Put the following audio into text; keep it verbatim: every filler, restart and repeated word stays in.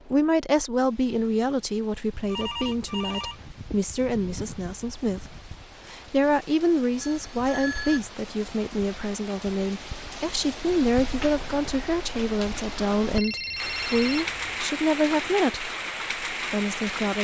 We might as well be in reality what we played at being tonight, Mister and Missus Nelson Smith. There are even reasons why I'm pleased that you've made me a present of the name. If she'd been there, you would have gone to her table and sat down, and we should never have met." Ernestine thought